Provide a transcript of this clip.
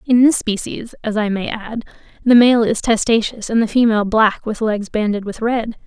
In this species, as I may add, the male is testaceous and the female black with legs banded with red.